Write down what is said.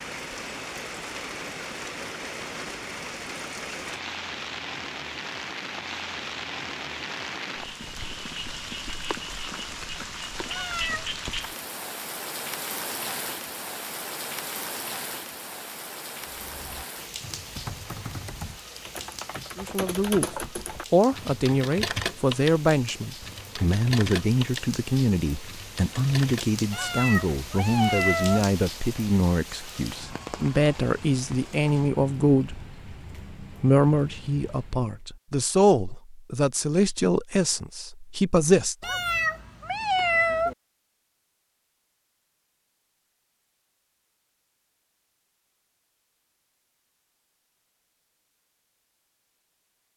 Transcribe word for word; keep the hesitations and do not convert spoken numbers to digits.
Of the wolf, or at any rate for their banishment. Man was a danger to the community, an unmitigated scoundrel for whom there was neither pity nor excuse. Better is the enemy of good, murmured he apart. The soul, that celestial essence, he possessed.